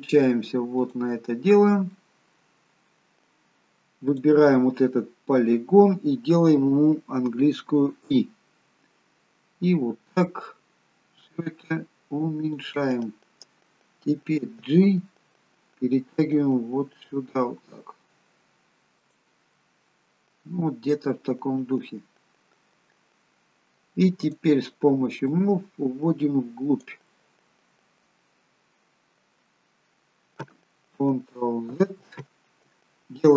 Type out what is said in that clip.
Переключаемся вот на это дело. Выбираем вот этот полигон и делаем ему английскую И. И вот так все это уменьшаем. Теперь G перетягиваем вот сюда вот так. Ну, вот где-то в таком духе. И теперь с помощью Move уводим вглубь. Ctrl-Z.